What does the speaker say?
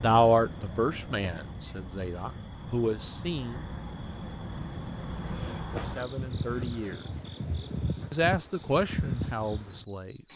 "Thou art the first man," said Zadok, "who has seen the 37 years." He is asked the question, "How old the slave?"